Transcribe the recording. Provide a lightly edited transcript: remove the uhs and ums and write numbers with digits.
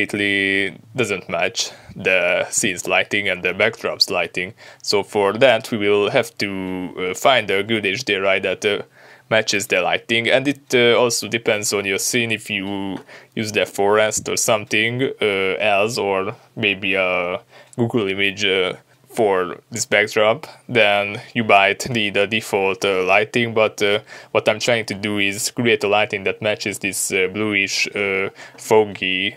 It doesn't match the scene's lighting and the backdrop's lighting. So for that we will have to find a good HDRI that matches the lighting, and it also depends on your scene. If you use the forest or something else, or maybe a Google image for this backdrop, then you might need a default lighting, but what I'm trying to do is create a lighting that matches this bluish foggy